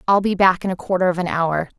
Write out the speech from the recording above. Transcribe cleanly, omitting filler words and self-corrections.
I'll be back in a quarter of an hour.